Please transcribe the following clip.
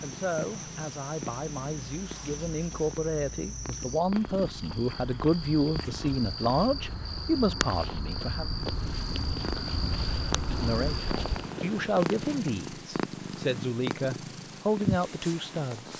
And so, as I by my Zeus given incorporeity was the one person who had a good view of the scene at large, you must pardon me for having narration. You shall give him these, said Zuleika, holding out the 2 studs.